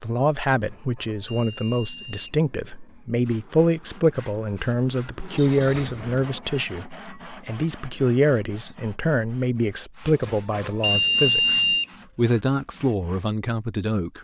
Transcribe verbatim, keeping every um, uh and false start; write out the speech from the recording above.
The law of habit, which is one of the most distinctive, may be fully explicable in terms of the peculiarities of nervous tissue, and these peculiarities, in turn, may be explicable by the laws of physics. With a dark floor of uncarpeted oak,